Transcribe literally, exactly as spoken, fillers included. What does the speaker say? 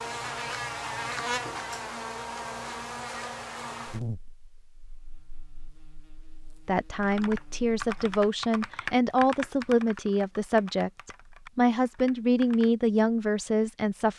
That time with tears of devotion and all the sublimity of the subject. My husband reading me the young verses and suffering